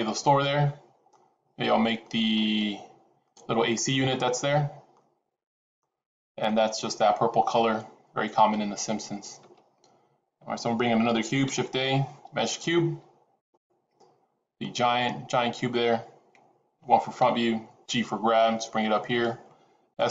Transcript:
the store there. Maybe I'll make the little AC unit that's there. And that's just that purple color, very common in The Simpsons. Alright, so I'm bringing another cube, Shift A, mesh cube. The giant cube there. One for front view, G for grab, let's bring it up here.